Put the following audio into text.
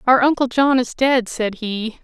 "Our Uncle John is dead," said he.